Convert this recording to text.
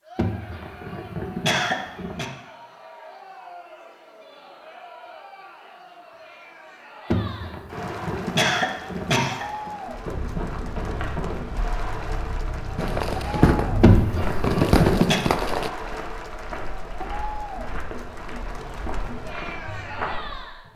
(no speech)